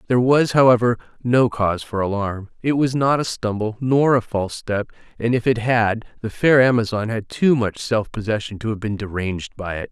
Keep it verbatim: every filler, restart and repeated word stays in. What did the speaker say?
There was, however, no cause for alarm. It was not a stumble, nor a false step, and if it had, the fair Amazon had too much self-possession to have been deranged by it.